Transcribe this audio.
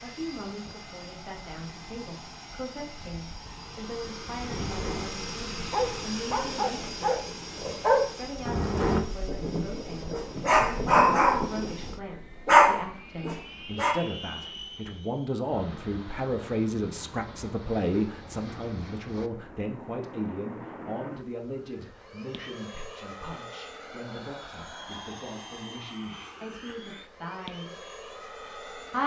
A few moments before they sat down to table, Cosette came, as though inspired by the morning dream, and began to rinse herself. Spreading out her clean toilet in both hands, and with a rather roguish glance, she asked him, "Instead of that, it wanders on through paraphrases of scraps of the play, sometimes literal, then quite alien, on to the alleged motion picture punch, when the doctor is the boss in the machine." And he replied,